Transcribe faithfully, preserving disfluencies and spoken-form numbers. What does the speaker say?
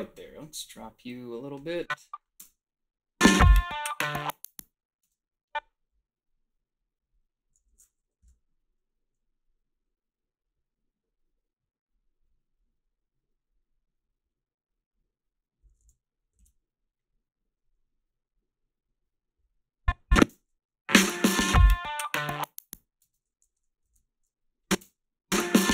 Right there. Let's drop you a little bit.